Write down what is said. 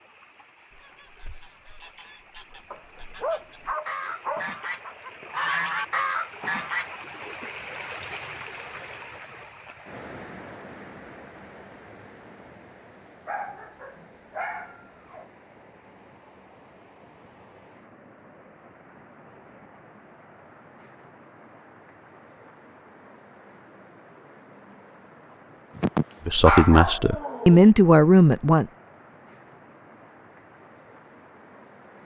Besotted master came into our room at once.